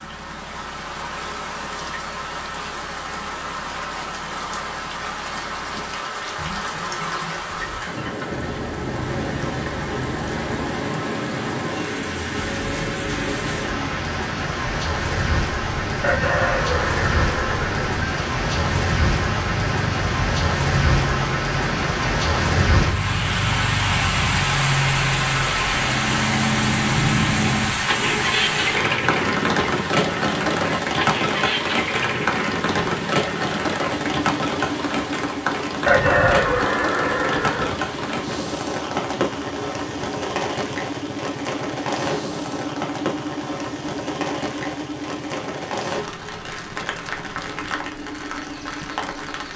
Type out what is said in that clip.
(no speech)